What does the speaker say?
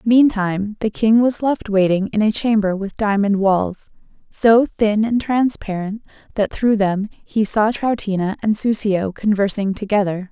Meantime, the king was left waiting in a chamber with diamond walls, so thin and transparent that through them he saw Troutina and Soussio conversing together.